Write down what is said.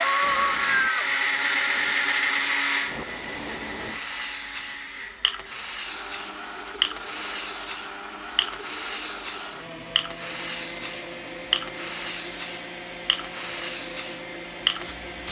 (no speech)